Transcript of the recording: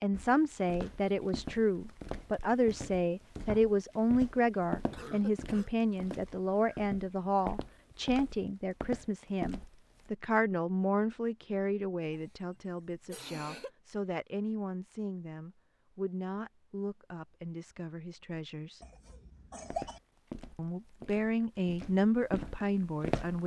and some say that it was true, but others say that it was only Gregor and his companions at the lower end of the hall, chanting their Christmas hymn. The cardinal mournfully carried away the telltale bits of shell so that anyone seeing them would not look up and discover his treasures. Bearing a number of pine boards on which